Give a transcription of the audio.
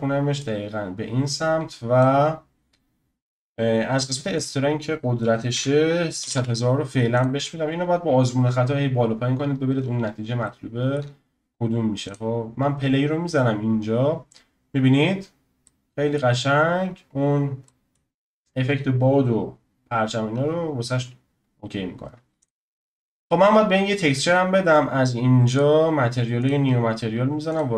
کنمش دقیقاً به این سمت و از قسمت استرنگ که قدرتشه 300,000 رو فعلا بهش میدم. اینو باید با آزمون خطا هی بالا پایین کنید ببینید اون نتیجه مطلوبه کدوم میشه. خب من پلی رو میزنم اینجا، ببینید خیلی قشنگ اون افکت باد و پرچم اینا رو واسش اوکی میکنم. خب من باید به این یه تکسچر هم بدم. از اینجا متریال یا نیو متریال میزنم